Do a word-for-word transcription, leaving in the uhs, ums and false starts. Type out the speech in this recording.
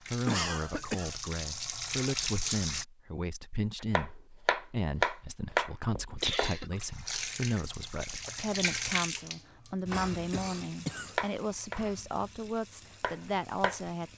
Her own were of a cold grey. Her lips were thin, her waist pinched in, and, as the natural consequence of tight lacing, her nose was red. Cabinet Council on the Monday morning, and it was supposed afterwards that that also had